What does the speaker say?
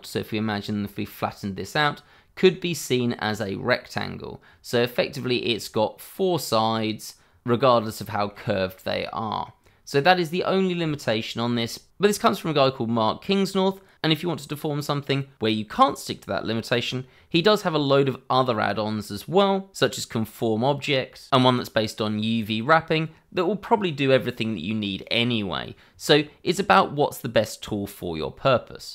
So if we imagine if we flattened this out, could be seen as a rectangle. So effectively it's got 4 sides, regardless of how curved they are. So that is the only limitation on this, but this comes from a guy called Mark Kingsnorth, and if you want to deform something where you can't stick to that limitation, he does have a load of other add-ons as well, such as Conform Object, and one that's based on UV wrapping, that will probably do everything that you need anyway. So it's about what's the best tool for your purpose.